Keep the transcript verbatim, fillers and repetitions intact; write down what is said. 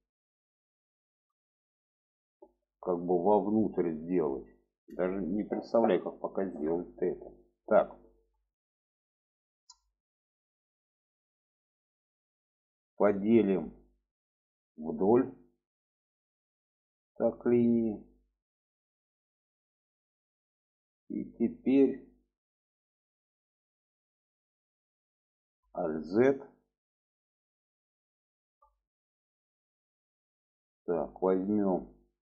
как бы вовнутрь сделать. Даже не представляю, как пока сделать это. Так. Поделим вдоль. Так, линии. И теперь Alt-Z. Так, возьмем